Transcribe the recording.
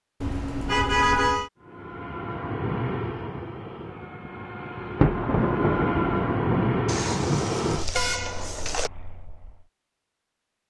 (no speech)